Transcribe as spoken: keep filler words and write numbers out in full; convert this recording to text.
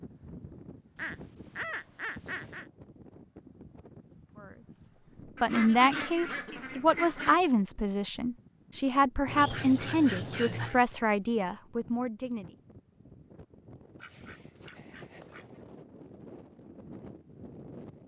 But in that case, what was Ivan's position? She had perhaps intended to express her idea with more dignity.